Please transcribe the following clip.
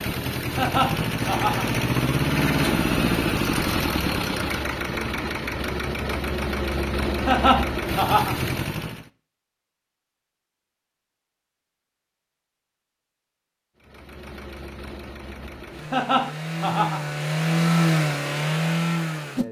(no speech)